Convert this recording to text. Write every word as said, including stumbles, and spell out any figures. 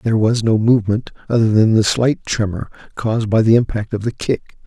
There was no movement other than the slight tremor caused by the impact of the kick.